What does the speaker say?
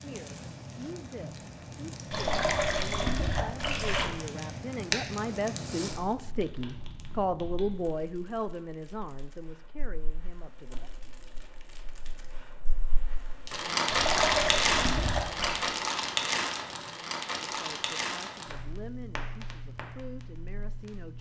Here, use this. You're wrapped in and get my best suit all sticky, called the little boy who held him in his arms and was carrying him up to the bed. Lemon and pieces of fruit and maraschino